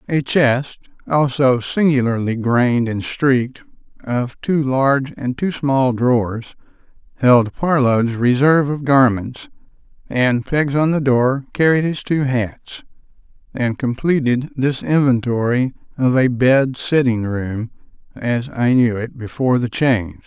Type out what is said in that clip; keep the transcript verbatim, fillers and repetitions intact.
A chest, also singularly grained and streaked, of two large and two small drawers, held Parload's reserve of garments, and pegs on the door carried his two hats, and completed this inventory of a bed sitting room as I knew it before the change.